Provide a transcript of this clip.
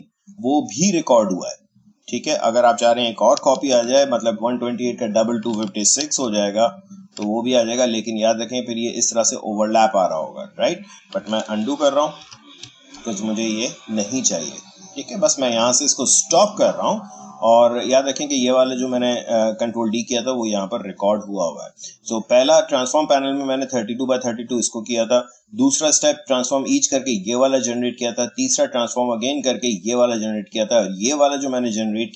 वो भी रिकॉर्ड हुआ है, ठीक है। अगर आप चाह रहे हैं एक और कॉपी आ जाए, मतलब 128 का डबल 256 हो जाएगा, तो वो भी आ जाएगा, लेकिन याद रखें फिर ये इस तरह से ओवरलैप आ रहा होगा, राइट। बट मैं अंडू कर रहा हूँ बिकॉज मुझे ये नहीं चाहिए, ठीक है। बस मैं यहाँ से इसको स्टॉप कर रहा हूँ, और याद रखें कि ये वाला जो मैंने कंट्रोल डी किया था वो यहाँ पर रिकॉर्ड हुआ है। सो पहला ट्रांसफॉर्म पैनल में मैंने 32x32 इसको किया था, दूसरा स्टेप ट्रांसफॉर्म ईच करके ये वाला जनरेट किया था, तीसरा ट्रांसफॉर्म अगेन करके ये वाला जनरेट किया था, और ये वाला जो मैंने जनरेट